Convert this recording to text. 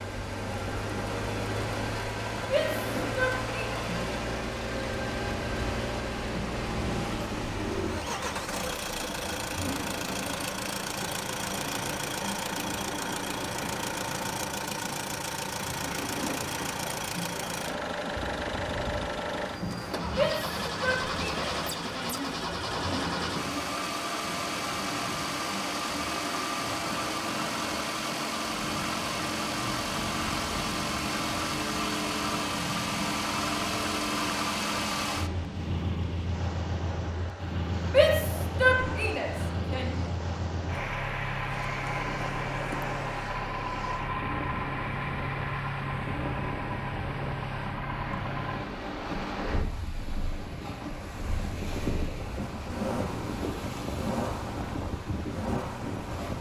(no speech)